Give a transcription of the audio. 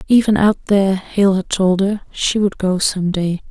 Even out there, Hale had told her, she would go someday.